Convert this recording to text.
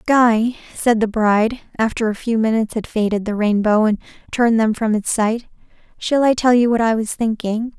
"Guy," said the bride, after a few minutes had faded the rainbow and turned them from its sight, "shall I tell you what I was thinking?"